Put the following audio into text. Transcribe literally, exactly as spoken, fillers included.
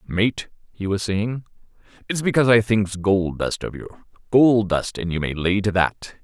"Mate," he was saying, "it's because I think's gold dust of you. Gold dust, and you may lay to that.